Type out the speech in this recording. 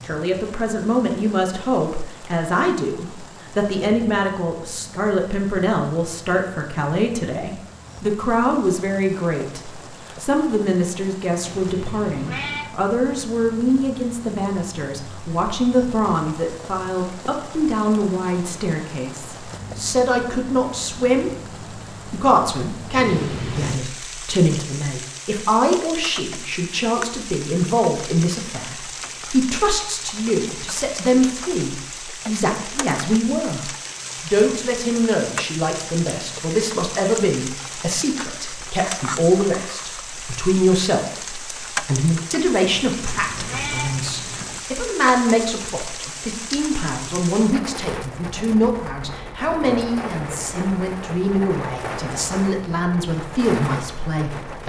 Surely at the present moment you must hope, as I do, that the enigmatical Scarlet Pimpernel will start for Calais today. The crowd was very great. Some of the minister's guests were departing. Others were leaning against the banisters, watching the throng that filed up and down the wide staircase. Said I could not swim? You can't swim, can you? He added, turning to the maid. If I or she should chance to be involved in this affair, he trusts to you to set them free, exactly as we were. Don't let him know she likes them best, for this must ever be a secret kept from all the rest, between yourself and me. Consideration of practical things. If a man makes a profit of £15 on 1 week's take from 2 milk bags, how many? And Sim went dreaming away to the sunlit lands where the field mice play.